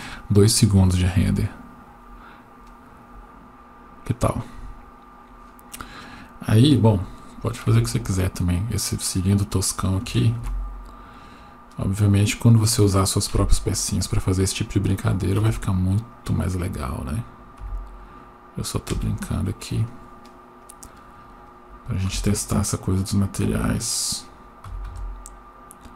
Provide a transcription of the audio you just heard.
2 segundos de render. Que tal? Aí, bom, pode fazer o que você quiser também. Esse cilindro toscão aqui, obviamente, quando você usar suas próprias pecinhas para fazer esse tipo de brincadeira, vai ficar muito mais legal, né? Eu só tô brincando aqui pra gente testar essa coisa dos materiais.